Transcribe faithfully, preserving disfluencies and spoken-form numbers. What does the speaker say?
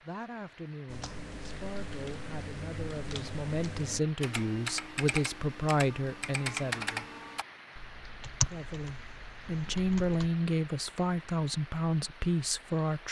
That afternoon, Sparkle had another of his momentous interviews with his proprietor and his editor. Cleverly, and Chamberlain gave us five thousand pounds apiece for our